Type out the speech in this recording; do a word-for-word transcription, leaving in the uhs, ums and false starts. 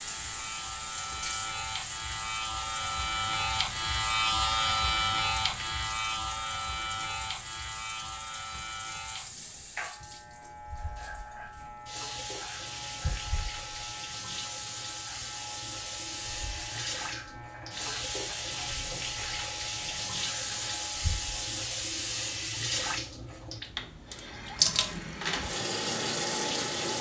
(no speech)